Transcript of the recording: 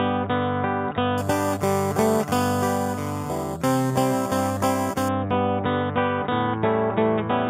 (no speech)